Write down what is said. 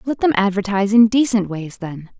Let them advertise in decent ways then.